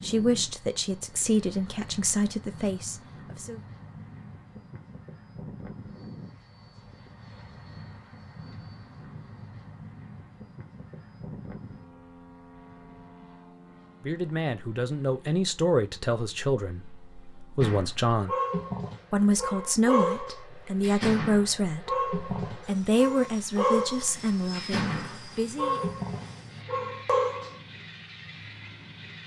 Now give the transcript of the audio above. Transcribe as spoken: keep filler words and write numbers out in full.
She wished that she had succeeded in catching sight of the face of so... Bearded man who doesn't know any story to tell his children was once John. One was called Snow White, and the other Rose Red, and they were as religious and loving, busy...